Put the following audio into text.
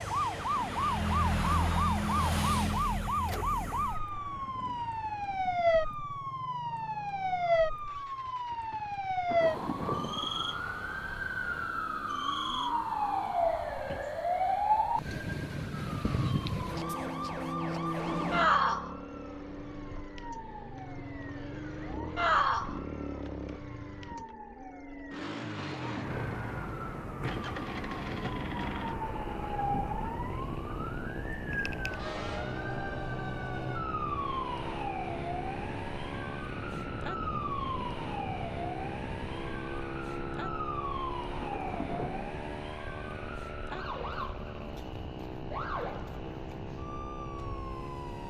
(no speech)